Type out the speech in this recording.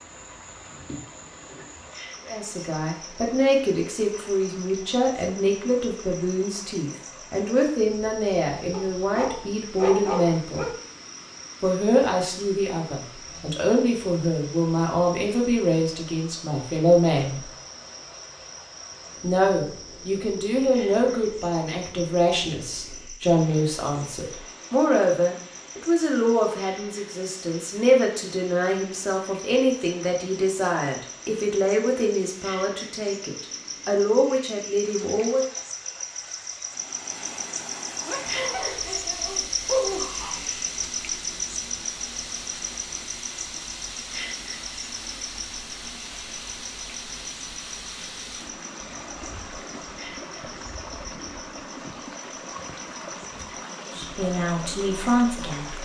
There's the guy, but naked except for his mucha and necklet of baboon's teeth, and with them Nanea in her white bead-bordered mantle. For her I slew the other, and only for her will my arm ever be raised against my fellow man. No, you can do her no good by an act of rashness, Janus answered. Moreover, it was a law of Haddon's existence never to deny himself of anything that he desired, if it lay within his power to take it, a law which had led him always. We're now to leave France again.